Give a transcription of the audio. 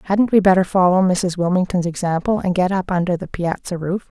Hadn't we better follow Mrs. Wilmington's example and get up under the piazza roof?